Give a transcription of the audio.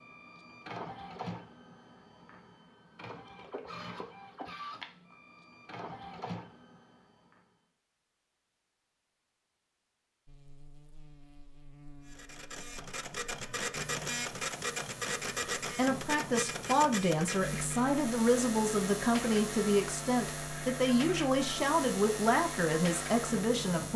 And a practiced fog dancer excited the risibles of the company to the extent that they usually shouted with laughter at his exhibition of